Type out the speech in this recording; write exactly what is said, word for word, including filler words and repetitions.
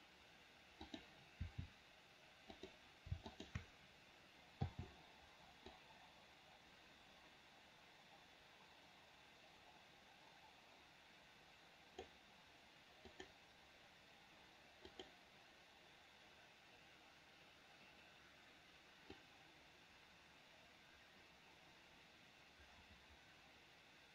(no speech)